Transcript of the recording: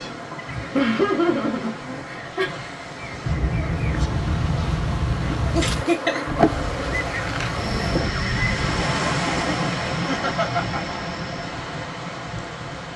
(no speech)